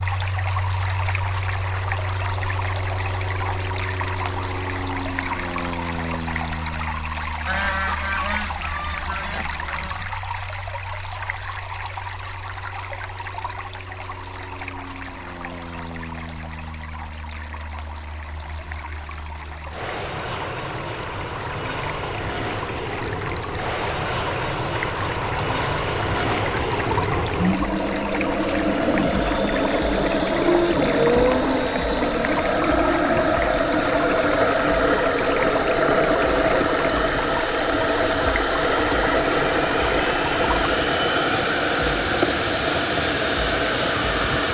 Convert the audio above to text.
(no speech)